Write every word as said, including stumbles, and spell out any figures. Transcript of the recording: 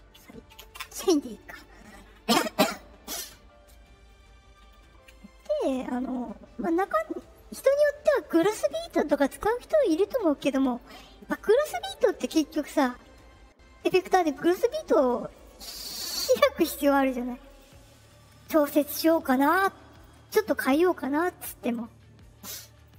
ついでいいか。で、あの、まあ、中、人によってはグラスビートとか使う人いると思うけども、やっぱグラスビートって結局さ、エフェクターでグラスビートを開く必要あるじゃない。調節しようかな、ちょっと変えようかなっつっても。